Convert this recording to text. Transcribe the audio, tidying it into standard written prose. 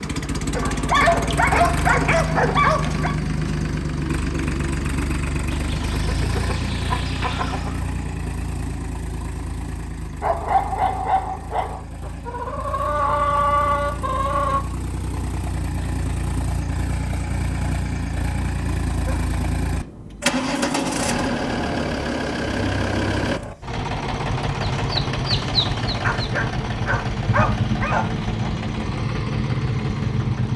(no speech)